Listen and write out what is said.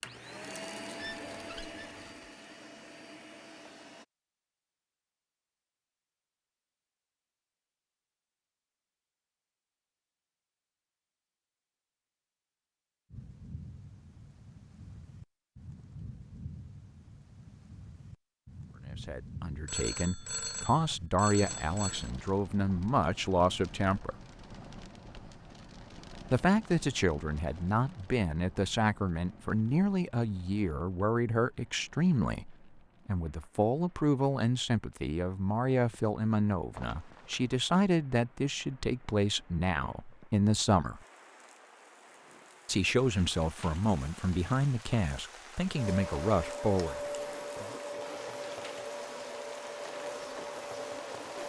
Had undertaken cost Darya Alexandrovna much loss of temper. The fact that the children had not been at the sacrament for nearly a year worried her extremely, and with the full approval and sympathy of Marya Philimonovna, she decided that this should take place now, in the summer. He shows himself for a moment from behind the cask, thinking to make a rush forward.